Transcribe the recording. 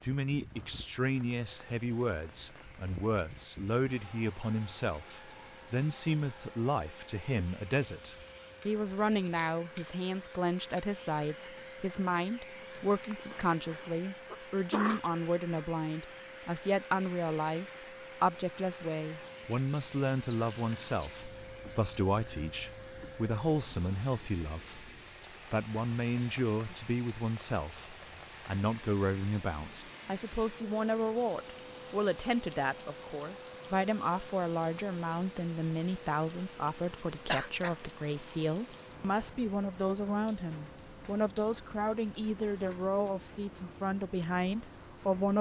Too many extraneous heavy words and worths loaded he upon himself. Then seemeth life to him a desert. He was running now, his hands clenched at his sides, his mind, working subconsciously, urging him onward in a blind, as yet unrealized, objectless way. One must learn to love oneself, thus do I teach, with a wholesome and healthy love, that one may endure to be with oneself, and not go roving about. I suppose you want a reward. We'll attend to that, of course. Buy them off for a larger amount than the many thousands offered for the capture of the Gray Seal? Must be one of those around him. One of those crowding either the row of seats in front or behind, or one